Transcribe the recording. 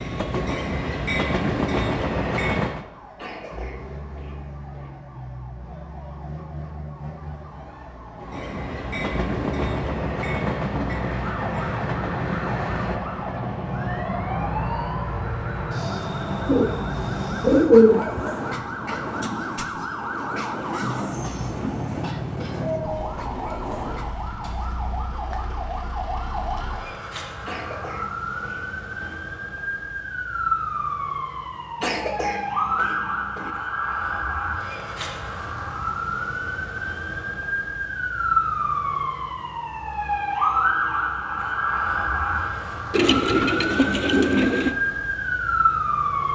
(no speech)